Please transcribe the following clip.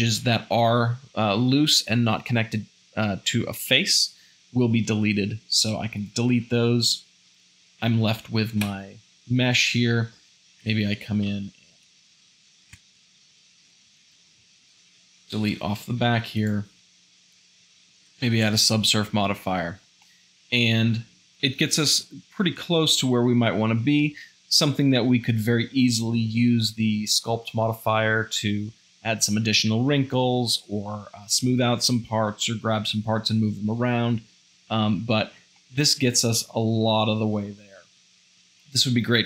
that are loose and not connected to a face will be deleted. So I can delete those. I'm left with my mesh here. Maybe I come in and delete off the back here. Maybe add a subsurf modifier. And it gets us pretty close to where we might want to be. Something that we could very easily use the sculpt modifier to add some additional wrinkles or smooth out some parts or grab some parts and move them around. But this gets us a lot of the way there. This would be great